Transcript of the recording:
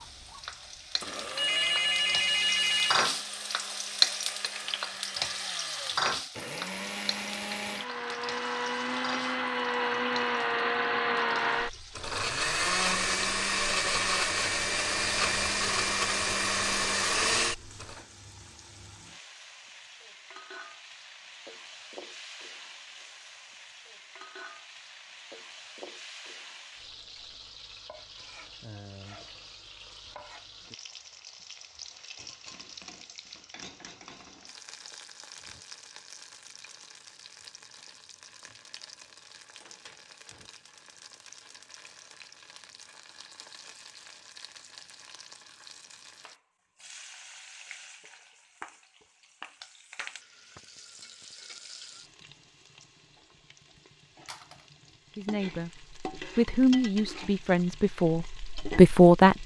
His neighbour, with whom he used to be friends before that